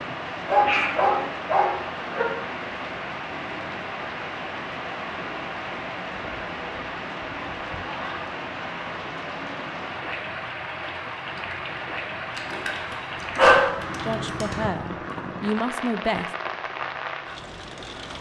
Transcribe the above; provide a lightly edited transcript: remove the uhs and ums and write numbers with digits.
Watch for her. You must know best.